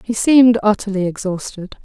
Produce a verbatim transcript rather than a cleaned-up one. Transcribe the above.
He seemed utterly exhausted.